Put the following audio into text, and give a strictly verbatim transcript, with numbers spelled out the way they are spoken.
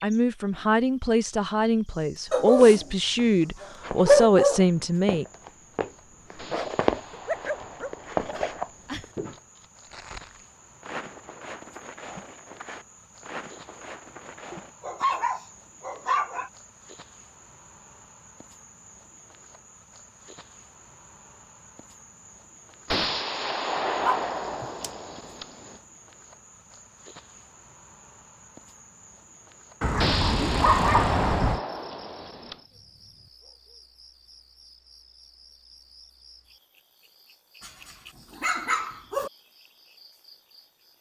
I moved from hiding place to hiding place, always pursued, or so it seemed to me.